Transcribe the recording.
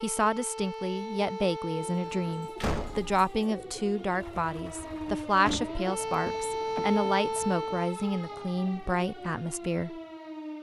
He saw distinctly, yet vaguely as in a dream, the dropping of 2 dark bodies, the flash of pale sparks, and a light smoke rising in the clean, bright atmosphere.